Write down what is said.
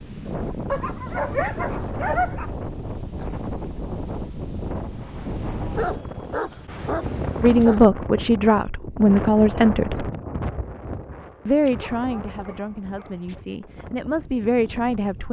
Reading a book, which she dropped when the callers entered. Very trying to have a drunken husband, you see, and it must be very trying to have twins.